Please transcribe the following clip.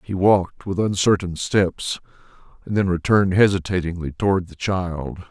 He walked with uncertain steps, and then returned hesitatingly toward the child.